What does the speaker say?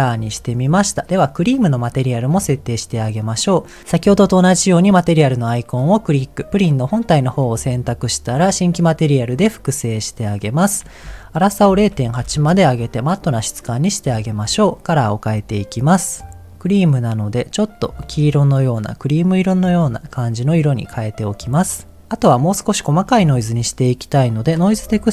にしてみました。ではクリームのマテリアルも設定してあげましょう。先ほどと同じようにマテリアルのアイコンをクリック、プリンの本体の方を選択したら新規マテリアルで複製してあげます。粗さを 0.8 まで上げてマットな質感にしてあげましょう。カラーを変えていきます。クリームなのでちょっと黄色のようなクリーム色のような感じの色に変えておきます。あとはもう少し細かいノイズにしていきたいのでノイズテク